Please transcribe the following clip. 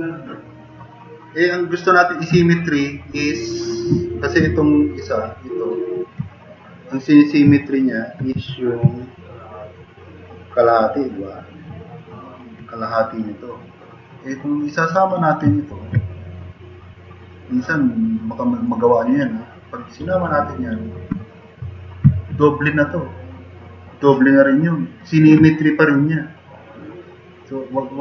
Ang gusto natin i-symmetry is, kasi itong isa, ito, ang symmetry niya is yung kalahati, di ba? Kalahati nito. Kung isasama natin ito, minsan magawa nyo yan. Pag sinama natin yan, doble na to. Doble na rin yun. Symmetry pa rin niya. So,